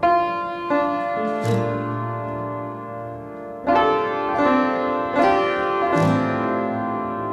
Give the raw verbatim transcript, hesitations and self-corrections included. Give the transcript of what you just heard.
(no speech)